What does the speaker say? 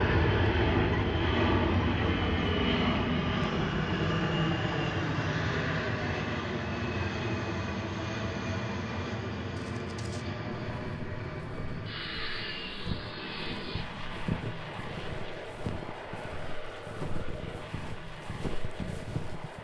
(no speech)